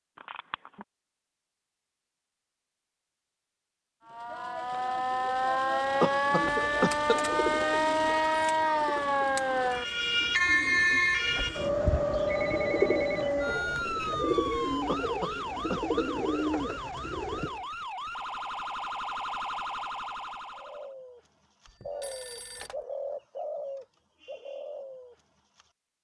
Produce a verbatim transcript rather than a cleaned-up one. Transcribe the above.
(no speech)